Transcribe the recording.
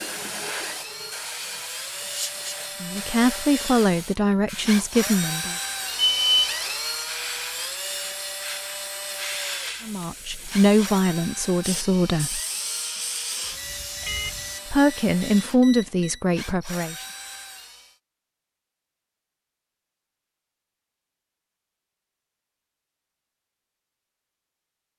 They carefully followed the directions given them by the march. No violence or disorder. Perkin, informed of these great preparations,